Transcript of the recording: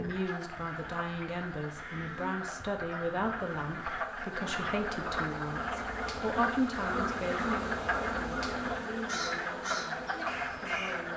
amused by the dying embers in a brass study without the lamp because she hated 2 lights, or oftentimes gazing up at the clouds usually low lying, conveying